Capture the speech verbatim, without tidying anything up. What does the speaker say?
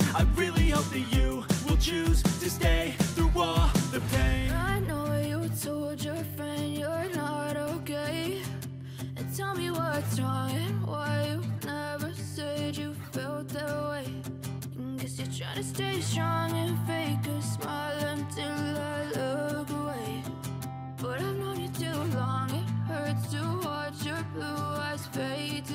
I really hope that you will choose to stay through all the pain. I know you told your friend you're not okay, and tell me what's wrong and why you never said you felt that way. And guess you're trying to stay strong and fake a smile until I look away. But I've known you too long, it hurts to watch your blue eyes fade to